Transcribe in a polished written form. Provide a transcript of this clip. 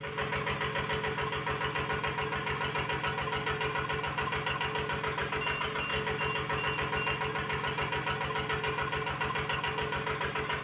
(no speech)